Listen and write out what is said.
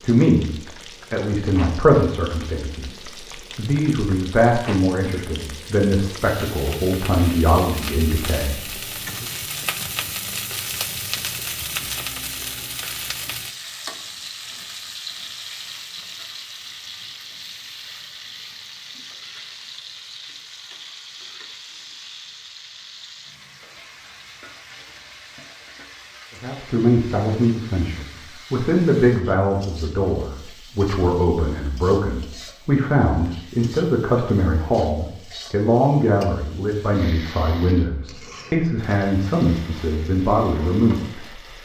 To me, at least in my present circumstances, these would be vastly more interesting than this spectacle of old-time geology in decay. Perhaps through many thousands of centuries, within the big valves of the door, which were open and broken, we found, instead of the customary hall, a long gallery lit by many side windows. Cases had in some instances been bodily removed,